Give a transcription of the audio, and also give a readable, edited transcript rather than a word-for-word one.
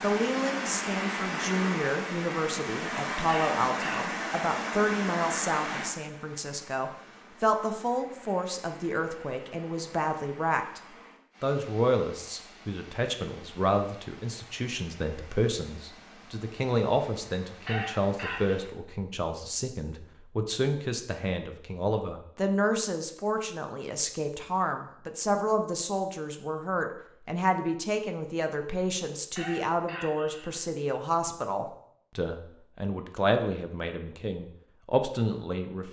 The Leland Stanford Junior University at Palo Alto, about 30 miles south of San Francisco, felt the full force of the earthquake and was badly wrecked. Those royalists whose attachment was rather to institutions than to persons, to the kingly office than to King Charles I or King Charles II, would soon kiss the hand of King Oliver. The nurses fortunately escaped harm, but several of the soldiers were hurt and had to be taken with the other patients to the out-of-doors Presidio Hospital. And would gladly have made him king, obstinately